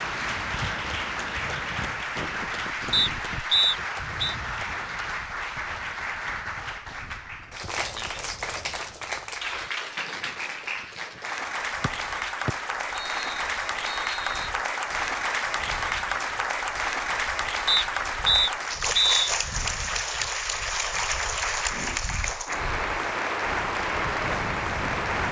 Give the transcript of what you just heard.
(no speech)